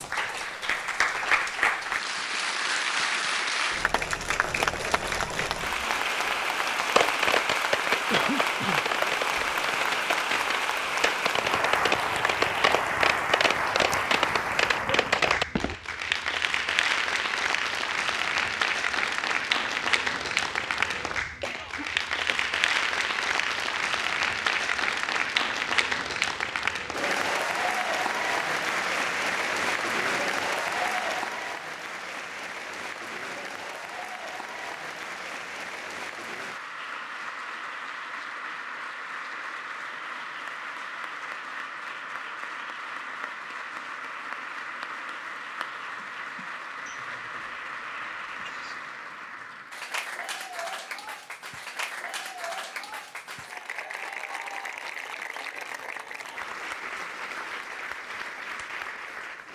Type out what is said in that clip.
(no speech)